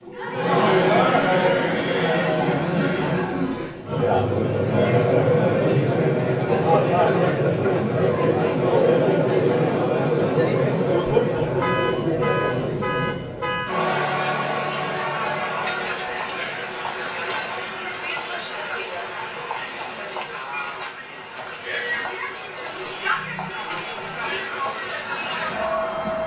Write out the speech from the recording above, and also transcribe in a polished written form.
(no speech)